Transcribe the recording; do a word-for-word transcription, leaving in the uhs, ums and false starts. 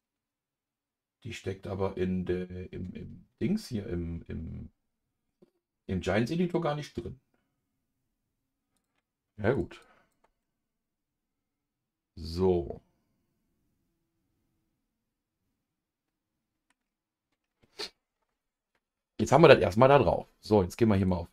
Die steckt aber in der, im, im Dings hier, im, im, im Giants Editor gar nicht drin. Ja gut. So. Jetzt haben wir das erstmal da drauf. So, jetzt gehen wir hier mal auf